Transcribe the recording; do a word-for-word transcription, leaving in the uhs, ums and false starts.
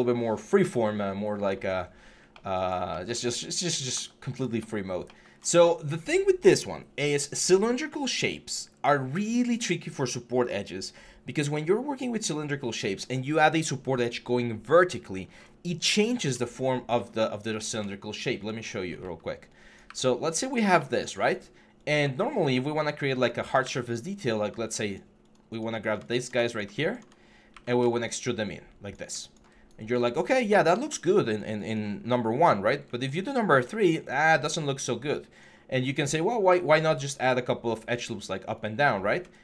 A little bit more freeform, uh, more like uh, uh, just, just, just, just completely free mode. So the thing with this one is cylindrical shapes are really tricky for support edges, because when you're working with cylindrical shapes and you add a support edge going vertically, it changes the form of the of the cylindrical shape. Let me show you real quick. So let's say we have this, right? And normally if we want to create like a hard surface detail, like let's say we want to grab these guys right here and we want to extrude them in like this. And you're like, okay, yeah, that looks good in, in, in number one, right? But if you do number three, ah, it doesn't look so good. And you can say, well, why, why not just add a couple of edge loops like up and down, right?